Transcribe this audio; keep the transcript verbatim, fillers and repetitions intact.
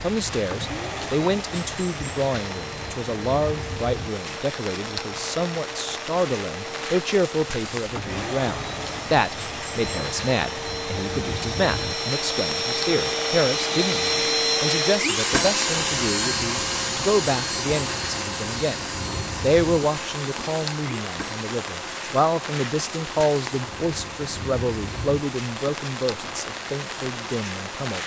From the stairs they went into the drawing room, which was a large, bright room, decorated with a somewhat startling, though cheerful, paper of a blue ground. That made Harris mad, and he produced his map, and explained his theory. Harris didn't mind, and suggested that the best thing to do would be to go back to the entrance and begin again. They were watching the calm moonlight on the river, while from the distant halls the boisterous revelry floated in broken bursts of faintly dim tumult.